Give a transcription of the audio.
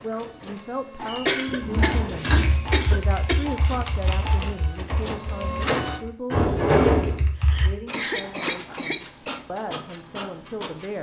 Well, we felt powerfully rejuvenated. At about 3 o'clock that afternoon, we came upon Mr. Scruple waiting to tell us glad when someone killed a bear.